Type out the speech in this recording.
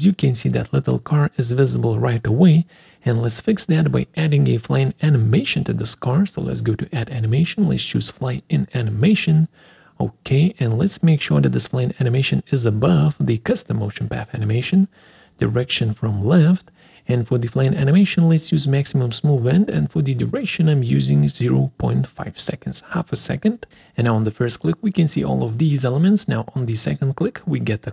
You can see that little car is visible right away, and let's fix that by adding a flying animation to this car. So let's go to add animation, let's choose fly in animation. Okay, and let's make sure that this flying animation is above the custom motion path animation, direction from left. And for the flying animation, let's use maximum smooth end, and for the duration I'm using 0.5 seconds, half a second. And now on the first click we can see all of these elements. Now on the second click we get the